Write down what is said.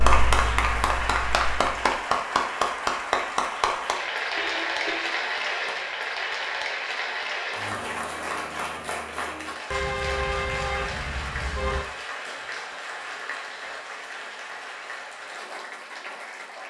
(no speech)